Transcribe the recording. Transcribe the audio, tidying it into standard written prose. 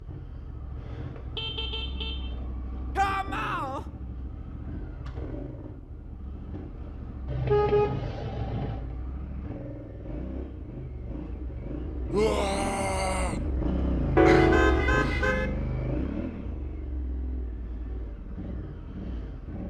Come on!